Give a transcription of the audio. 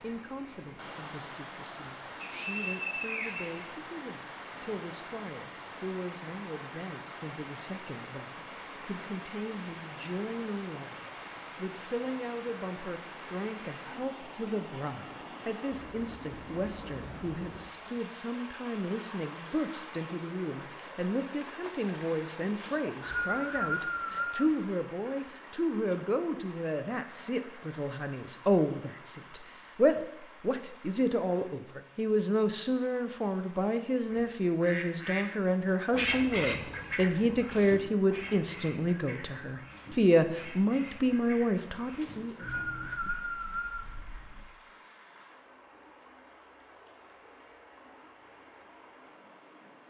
In confidence of this secrecy, she went through the day prettily, till the squire, who was now advanced into the second bell, could contain his joy no longer, but filling out a bumper, drank a health to the bride. At this instant Western, who had stood some time listening, burst into the room, and with his hunting voice and phrase cried out, "To her, boy, to her, go to her, that's it, little honeys, oh, that's it. Well, what, is it all over?" He was no sooner informed by his nephew where his daughter and her husband were, than he declared he would instantly go to her. "Sophia might be my wife, Totty."